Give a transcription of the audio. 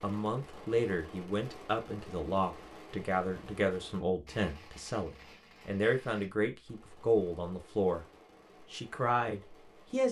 A month later, he went up into the loft to gather together some old tin to sell it, and there he found a great heap of gold on the floor. She cried, "He has